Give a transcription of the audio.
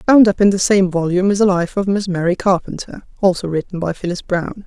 bound up in the same volume is the life of Miss Mary Carpenter, also written by Phyllis Brown.